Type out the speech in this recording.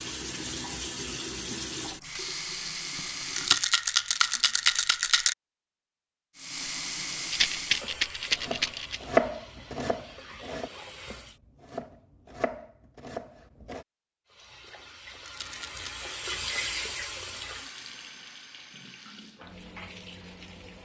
(no speech)